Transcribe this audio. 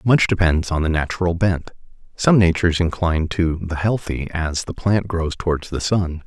Much depends on the natural bent. Some natures incline to the healthy as the plant grows towards the sun,